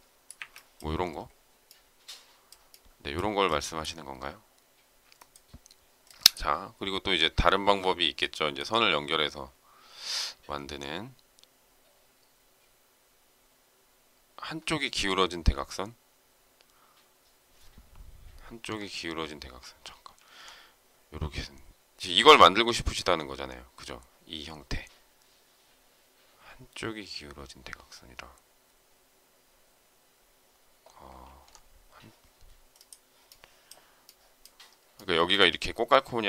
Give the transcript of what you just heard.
뭐 이런 거. 네, 이런 걸 말씀하시는 건가요? 자, 그리고 또 이제 다른 방법이 있겠죠. 이제 선을 연결해서 만드는 한쪽이 기울어진 대각선. 한쪽이 기울어진 대각선. 잠깐. 요렇게 이걸 만들고 싶으시다는 거잖아요. 그죠? 이 형태. 한쪽이 기울어진 대각선이라. 그러니까 여기가 이렇게 꼬깔코냐